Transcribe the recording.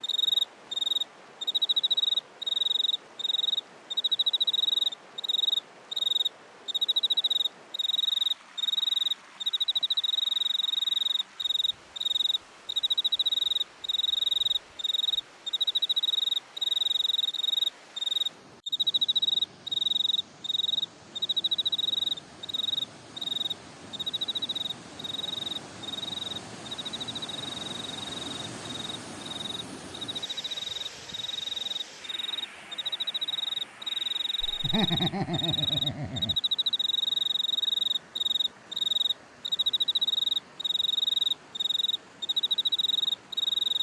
(no speech)